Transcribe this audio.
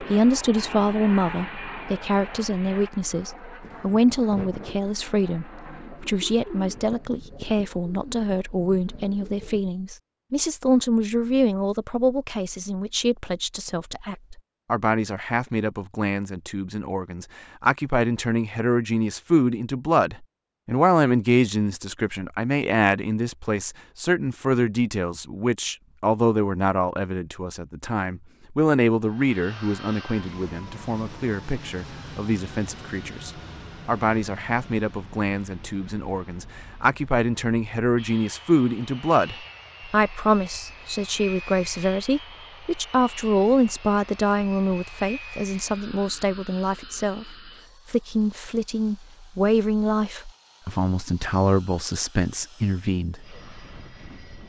He understood his father and mother, their characters and their weaknesses, and went along with a careless freedom, which was yet most delicately careful not to hurt or wound any of their feelings. Mrs. Thornton was reviewing all the probable cases in which she had pledged herself to act. Our bodies are half made up of glands and tubes and organs, occupied in turning heterogeneous food into blood. And while I am engaged in this description, I may add in this place certain further details which, although they were not all evident to us at the time, will enable the reader who is unacquainted with them to form a clearer picture of these offensive creatures. Our bodies are half made up of glands and tubes and organs, occupied in turning heterogeneous food into blood. I promise, said she with grave severity, which after all inspired the dying woman with faith as in something more stable than life itself. Flicking, flitting, wavering life of almost intolerable suspense intervened.